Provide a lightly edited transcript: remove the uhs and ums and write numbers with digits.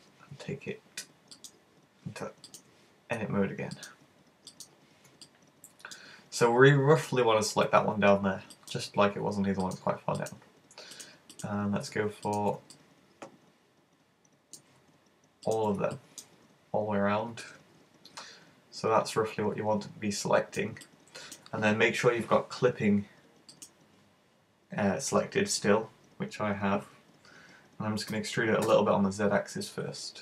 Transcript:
and take it into edit mode again. So we roughly want to select that one down there, just like it was on the other one, it's quite far down. And let's go for all of them, all the way around. So that's roughly what you want to be selecting. And then make sure you've got clipping selected still, which I have. And I'm just going to extrude it a little bit on the Z-axis first.